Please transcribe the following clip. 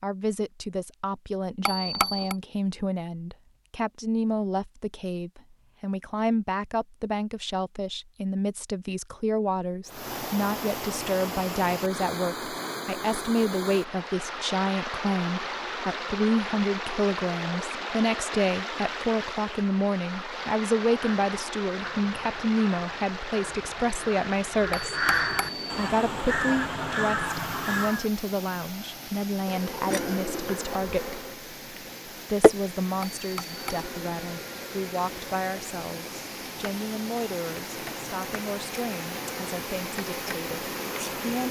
our visit to this opulent giant clam came to an end. Captain Nemo left the cave, and we climbed back up the bank of shellfish in the midst of these clear waters, not yet disturbed by divers at work. I estimated the weight of this giant clam at 300 kilograms. The next day, at 4 o'clock in the morning, I was awakened by the steward whom Captain Nemo had placed expressly at my service. I got up quickly, dressed, and went into the lounge. Ned Land hadn't missed his target. This was the monster's death rattle. We walked by ourselves, genuine loiterers, stopping or straying as our fancy dictated. We